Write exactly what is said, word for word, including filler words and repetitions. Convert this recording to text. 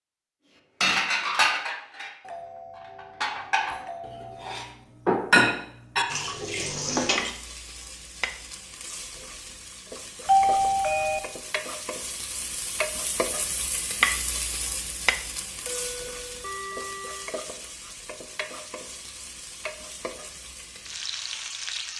(no speech)